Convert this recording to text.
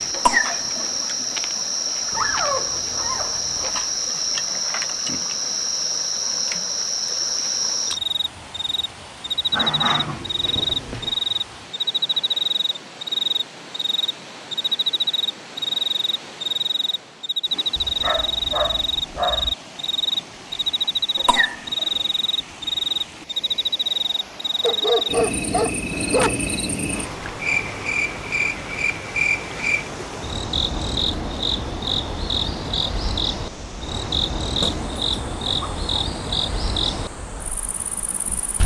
(no speech)